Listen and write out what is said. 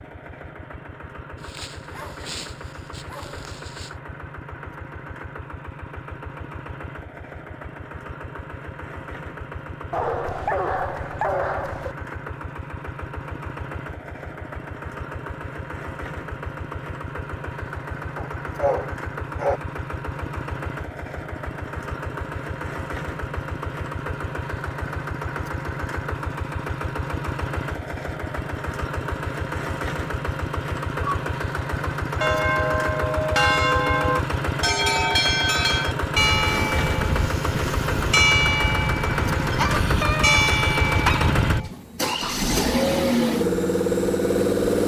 (no speech)